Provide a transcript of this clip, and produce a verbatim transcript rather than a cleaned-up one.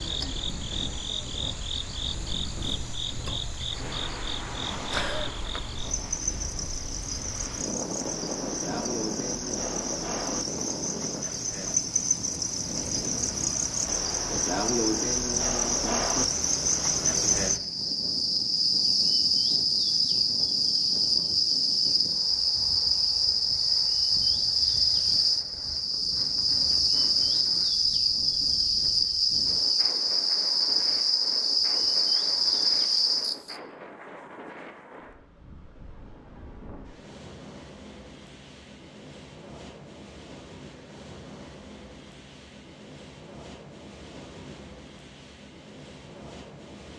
(no speech)